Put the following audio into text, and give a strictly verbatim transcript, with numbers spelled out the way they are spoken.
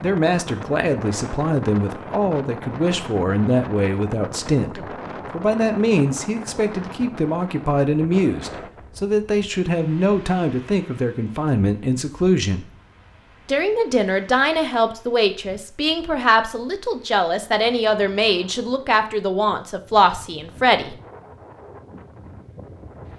Their master gladly supplied them with all they could wish for in that way without stint, for by that means he expected to keep them occupied and amused, so that they should have no time to think of their confinement and seclusion. During the dinner, Dinah helped the waitress, being perhaps a little jealous that any other maid should look after the wants of Flossie and Freddie.